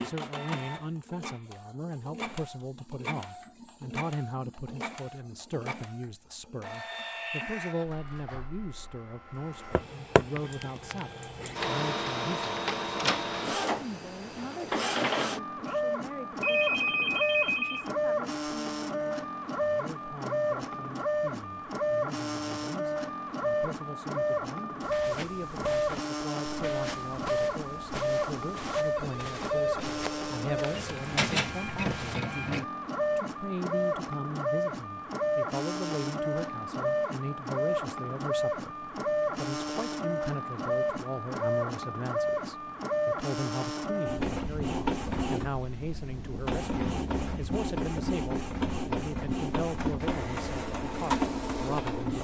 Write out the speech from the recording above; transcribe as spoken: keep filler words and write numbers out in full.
Sir Owain unfastened the armor and helped Perceval to put it on, and taught him how to put his foot in the stirrup and use the spur, for Perceval had never used stirrup nor spur, but rode without saddle, and rode from his One day Mother Goose actually married the Goose Quickly, and she said that makes me a wonder. Thereupon there came a queen, and they had weddings, and Perceval soon to them, the lady of the castle supplied Sir Launcelot with a horse, and they traversed the plain at full speed. I have also a message from Arthur that he hath to pray thee to come and visit him. He followed the lady to her castle, and ate voraciously of her supper, but was quite impenetrable to all her amorous advances, but told him how the queen had been carried off, and how in hastening to her rescue his horse had been disabled, and he had been compelled to avail himself of the cart rather than give